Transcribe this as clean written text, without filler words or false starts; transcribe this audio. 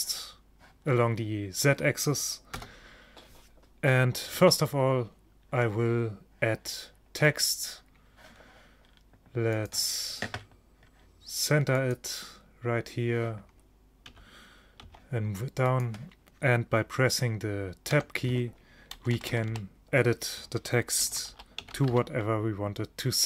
along the Z-axis. And first of all, I will add text. Let's center it right here and move it down. And by pressing the tab key, we can edit the text to whatever we want it to say.